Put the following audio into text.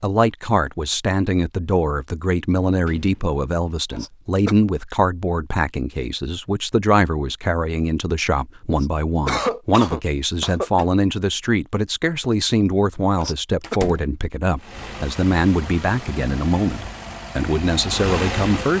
A light cart was standing at the door of the great millinery depot of Elveston, laden with cardboard packing cases which the driver was carrying into the shop one by one. One of the cases had fallen into the street, but it scarcely seemed worthwhile to step forward and pick it up, as the man would be back again in a moment, and would necessarily come first